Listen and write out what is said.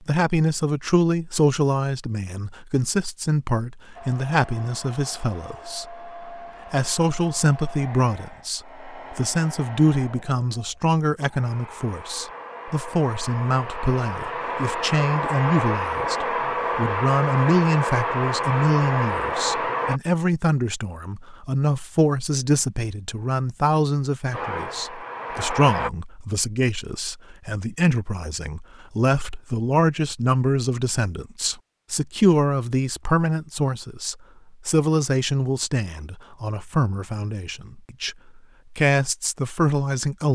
The happiness of a truly socialized man consists in part in the happiness of his fellows. As social sympathy broadens, the sense of duty becomes a stronger economic force. The force in Mount Pelée, if chained and utilized, would run 1,000,000 factories 1,000,000 years. In every thunderstorm, enough force is dissipated to run thousands of factories. The strong, the sagacious, and the enterprising left the largest numbers of descendants. Secure of these permanent sources, civilization will stand on a firmer foundation. Casts the fertilizing element